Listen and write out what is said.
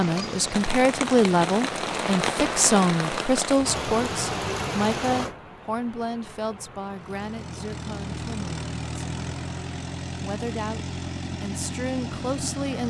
summit is comparatively level and thick sown with crystals, quartz, mica, hornblende, feldspar, granite, zircon, tourmaline, weathered out and strewn closely in